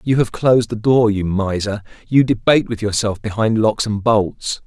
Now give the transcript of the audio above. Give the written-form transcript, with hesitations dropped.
You have closed the door, you miser. You debate with yourself behind locks and bolts.